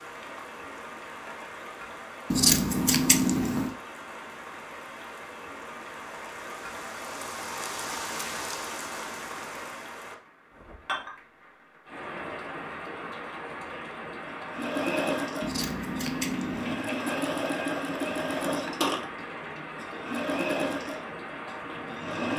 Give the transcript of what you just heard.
(no speech)